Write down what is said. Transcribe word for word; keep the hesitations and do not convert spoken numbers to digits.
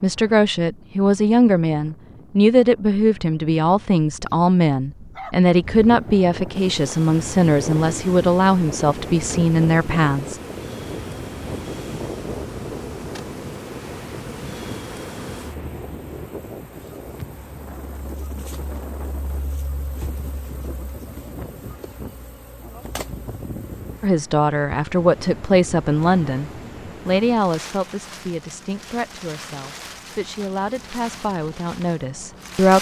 Mister Groschut, who was a younger man, knew that it behooved him to be all things to all men, and that he could not be efficacious among sinners unless he would allow himself to be seen in their paths. His daughter, after what took place up in London, Lady Alice felt this to be a distinct threat to herself, but she allowed it to pass by without notice. Throughout